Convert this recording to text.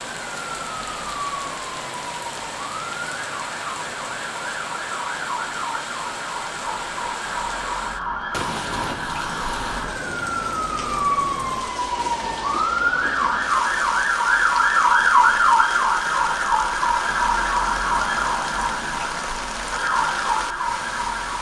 (no speech)